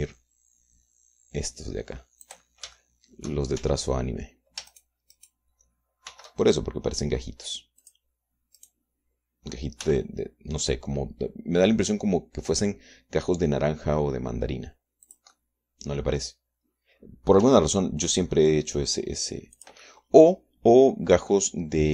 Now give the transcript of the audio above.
estos de acá, los de trazo anime. Por eso, porque parecen gajitos. Gajitos no sé, como me da la impresión como que fuesen gajos de naranja o de mandarina. ¿No le parece? Por alguna razón yo siempre he hecho ese. O gajos de